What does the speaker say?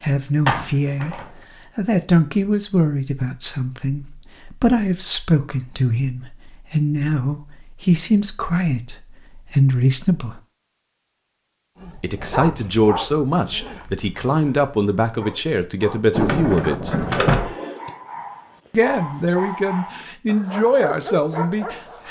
Have no fear, that donkey was worried about something, but I have spoken to him, and now he seems quiet and reasonable." It excited George so much that he climbed up on the back of a chair to get a better view of it. Again, there we can enjoy ourselves and be